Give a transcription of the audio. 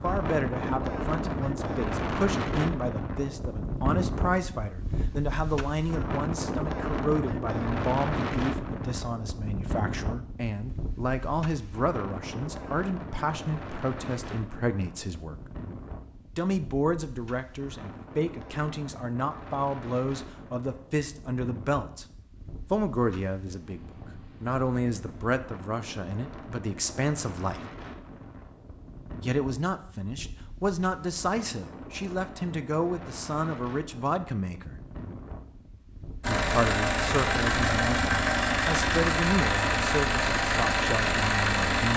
Far better to have the front of one's face pushed in by the fist of an honest prizefighter than to have the lining of one's stomach corroded by the embalmed beef of a dishonest manufacturer. And, like all his brother Russians, ardent passionate protest impregnates his work. Dummy boards of directors and fake accountings are not foul blows of the fist under the belt. Foma Gordyeev is a big book. Not only is the breadth of Russia in it, but the expanse of life. Yet it was not finished, was not decisive. She left him to go with the son of a rich vodka maker. Not part of the circle of his imagination, as spread a veneer over the surface of its top shelf in